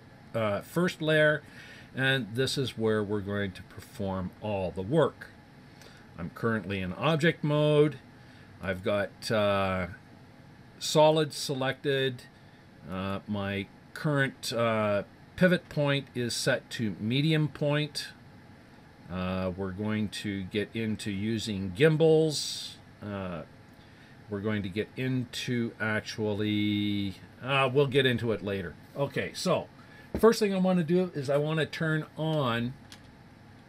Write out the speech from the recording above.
first layer, and this is where we're going to perform all the work. I'm currently in object mode. I've got solid selected. My current pivot point is set to medium point. We're going to get into using gimbals. We're going to get into actually, we'll get into it later. Okay, so first thing I want to do is I want to turn on